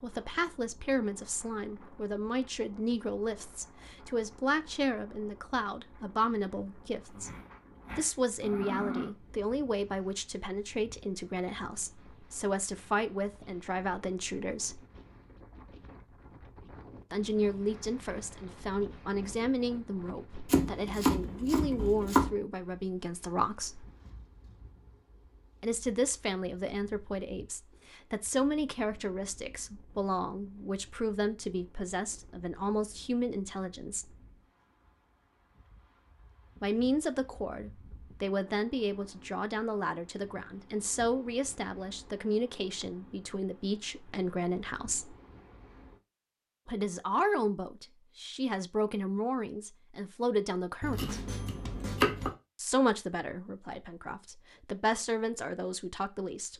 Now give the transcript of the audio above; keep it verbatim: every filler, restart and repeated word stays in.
with the pathless pyramids of slime where the mitred Negro lifts, to his black cherub in the cloud, abominable gifts. This was in reality the only way by which to penetrate into Granite House, so as to fight with and drive out the intruders. The engineer leaped in first and found on examining the rope that it had been really worn through by rubbing against the rocks. It is to this family of the anthropoid apes that so many characteristics belong which prove them to be possessed of an almost human intelligence. By means of the cord, they would then be able to draw down the ladder to the ground and so re-establish the communication between the beach and Granite House. It is our own boat. She has broken her moorings and floated down the current. So much the better, replied Pencroft. The best servants are those who talk the least.